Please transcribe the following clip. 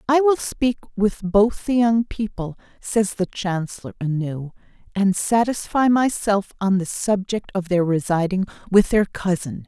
"I will speak with both the young people," says the Chancellor anew, "and satisfy myself on the subject of their residing with their cousin,